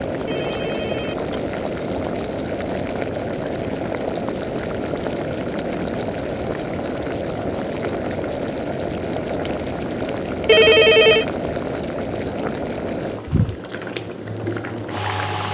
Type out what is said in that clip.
(no speech)